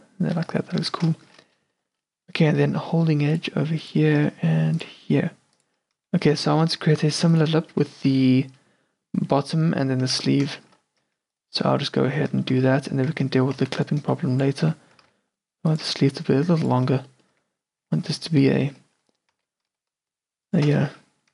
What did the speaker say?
And like that looks cool. Okay, and then holding edge over here and here. Okay, so I want to create a similar lip with the bottom and then the sleeve. So I'll just go ahead and do that, and then we can deal with the clipping problem later. I want the sleeve to be a little longer. I want this to be a